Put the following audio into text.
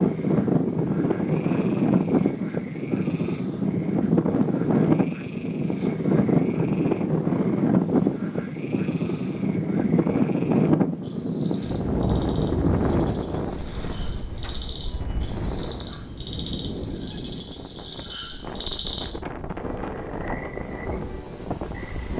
(no speech)